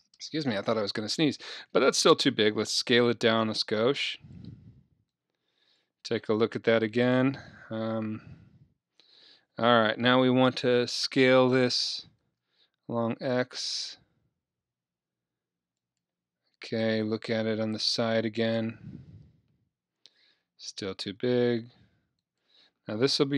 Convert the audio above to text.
Excuse me, I thought I was going to sneeze. But that's still too big. Let's scale it down a skosh. Take a look at that again. Alright, now we want to scale this along X. Okay, look at it on the side again. Still too big. Now this will be